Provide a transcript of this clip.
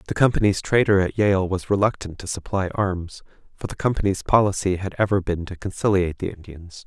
The company's trader at Yale was reluctant to supply arms, for the company's policy had ever been to conciliate the Indians.